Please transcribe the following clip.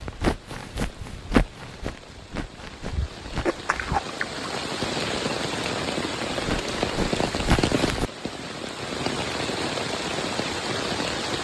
(no speech)